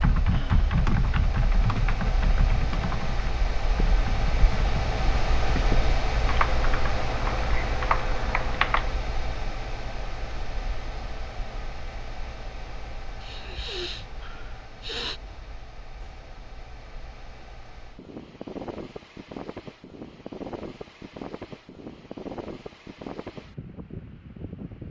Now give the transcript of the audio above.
(no speech)